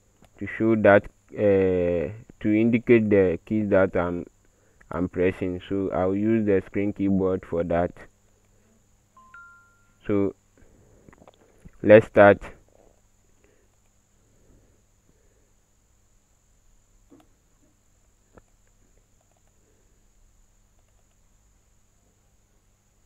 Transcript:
to show that to indicate the keys that I'm pressing. So I'll use the screen keyboard for that. So let's start.